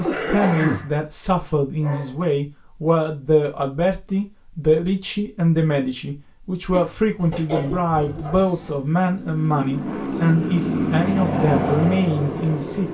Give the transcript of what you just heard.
families that suffered in this way were the Alberti, the Ricci and the Medici, which were frequently deprived both of men and money, and if any of them remained in the city